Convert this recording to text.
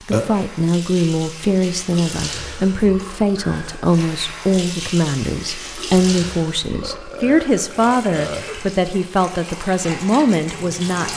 The fight now grew more furious than ever and proved fatal to almost all the commanders and their forces. Feared his father, but that he felt that the present moment was not